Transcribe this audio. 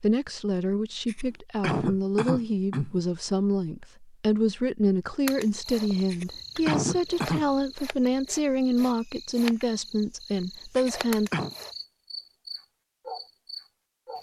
The next letter, which she picked out from the little heap, was of some length, and was written in a clear and steady hand. He has such a talent for financiering and markets and investments and those kinds.